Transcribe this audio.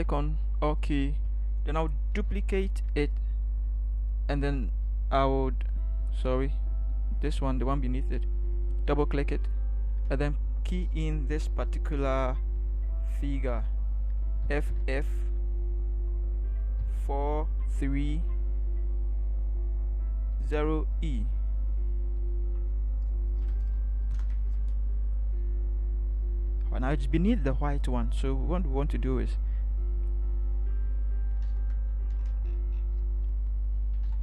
click on OK, then I'll duplicate it, and then I would, this one, the one beneath it, double click it, and then key in this particular figure, FF430E. Now it's beneath the white one, so what we want to do is